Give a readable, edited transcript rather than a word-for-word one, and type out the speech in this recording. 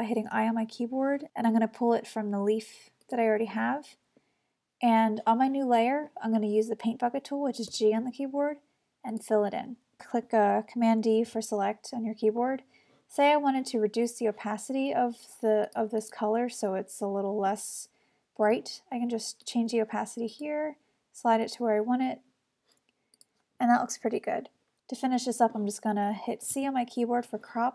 by hitting I on my keyboard, and I'm going to pull it from the leaf that I already have. And on my new layer, I'm going to use the paint bucket tool, which is G on the keyboard, and fill it in. Click Command D for select on your keyboard. Say I wanted to reduce the opacity of this color so it's a little less bright. I can just change the opacity here, slide it to where I want it, and that looks pretty good. To finish this up, I'm just going to hit C on my keyboard for crop,